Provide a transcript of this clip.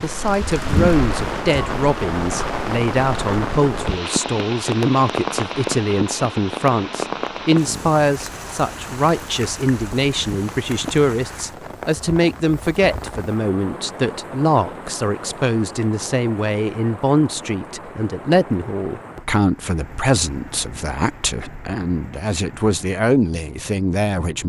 The sight of rows of dead robins laid out on poulterers' stalls in the markets of Italy and southern France inspires such righteous indignation in British tourists as to make them forget for the moment that larks are exposed in the same way in Bond Street and at Leadenhall. Account for the presence of that, and as it was the only thing there which